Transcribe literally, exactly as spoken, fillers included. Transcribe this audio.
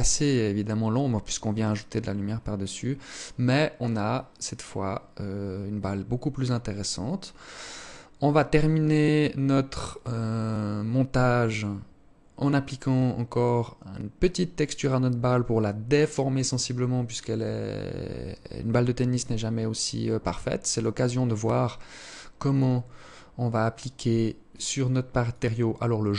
assez évidemment l'ombre puisqu'on vient ajouter de la lumière par-dessus, mais on a cette fois euh, une balle beaucoup plus intéressante. On va terminer notre euh, montage en appliquant encore une petite texture à notre balle pour la déformer sensiblement, puisqu'elle est une balle de tennis n'est jamais aussi euh, parfaite. C'est l'occasion de voir comment on va appliquer sur notre matériau alors le